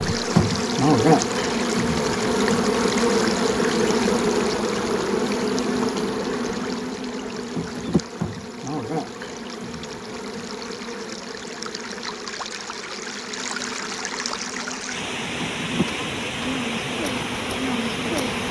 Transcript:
All right. All right.